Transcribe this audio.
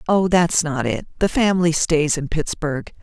Oh, that's not it. The family stays in Pittsburgh.